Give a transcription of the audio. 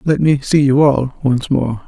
Let me see you all once more.